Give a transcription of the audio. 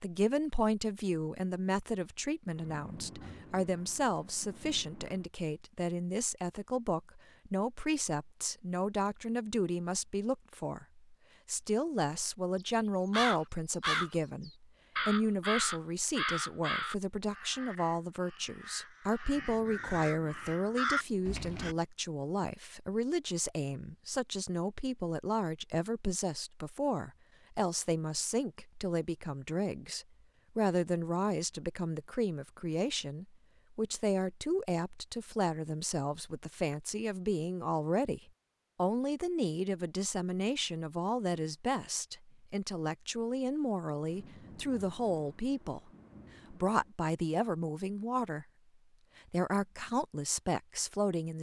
The given point of view and the method of treatment announced are themselves sufficient to indicate that in this ethical book no precepts, no doctrine of duty must be looked for. Still less will a general moral principle be given, an universal receipt, as it were, for the production of all the virtues. Our people require a thoroughly diffused intellectual life, a religious aim, such as no people at large ever possessed before, else they must sink till they become dregs, rather than rise to become the cream of creation, which they are too apt to flatter themselves with the fancy of being already. Only the need of a dissemination of all that is best, intellectually and morally, through the whole people, brought by the ever-moving water. There are countless specks floating in the